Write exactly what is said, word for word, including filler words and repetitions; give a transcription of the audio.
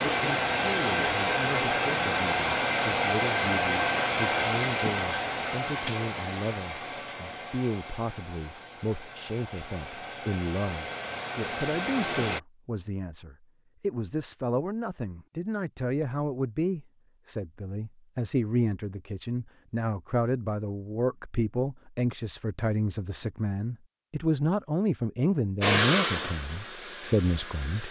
Entertaining on level of being possibly most shameful thought in love. What could I do, sir? Was the answer. It was this fellow or nothing. Didn't I tell you how it would be? Said Billy, as he re-entered the kitchen, now crowded by the work people, anxious for tidings of the sick man. It was not only from England that America came, said Miss Grant.